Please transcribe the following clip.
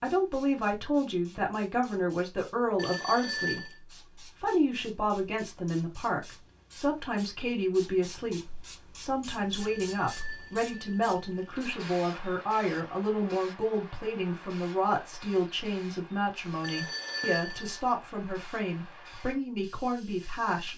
I don't believe I told you that my governor was the Earl of Ardsley. Funny you should bob against them in the park. Sometimes Katy would be asleep, sometimes waiting up, ready to melt in the crucible of her ire a little more gold plating from the wrought steel chains of matrimony, to stop from her frame, bringing me corned beef hash